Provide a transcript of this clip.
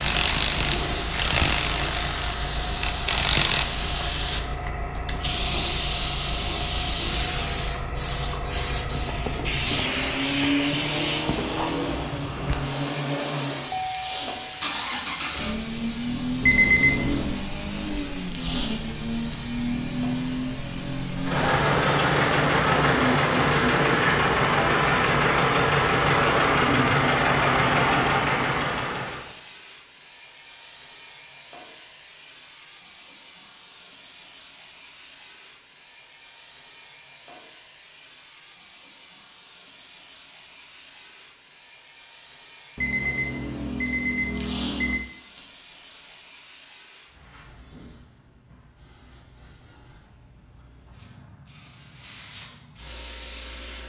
(no speech)